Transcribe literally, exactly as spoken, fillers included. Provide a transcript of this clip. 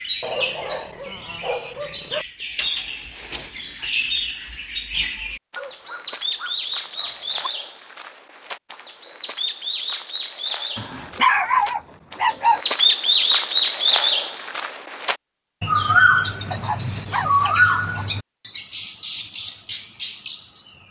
Mm-mm.